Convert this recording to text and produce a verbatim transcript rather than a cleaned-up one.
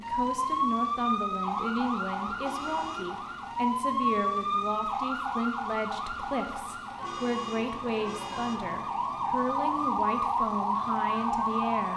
The coast of Northumberland in England is rocky and severe with lofty flint-ledged cliffs where great waves thunder, hurling white foam high into the air.